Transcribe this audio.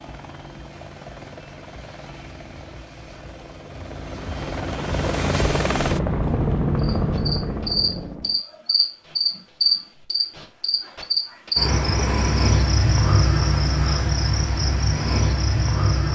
(no speech)